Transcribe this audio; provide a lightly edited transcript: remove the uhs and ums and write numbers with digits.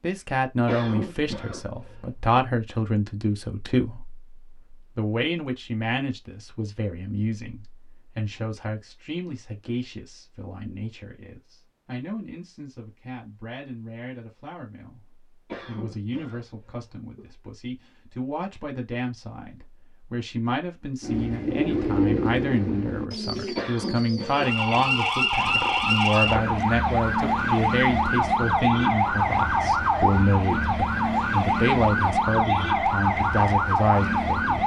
This cat not only fished herself, but taught her children to do so too. The way in which she managed this was very amusing, and shows how extremely sagacious feline nature is. I know an instance of a cat bred and reared at a flour mill. It was a universal custom with this pussy to watch by the dam side, where she might have been seen at any time, either in winter or summer. He was coming trotting along the footpath, and wore about his neck what I took to be a very tasteful thing eaten cravats, or no way to go, and the daylight has hardly had time to dazzle his eyes before he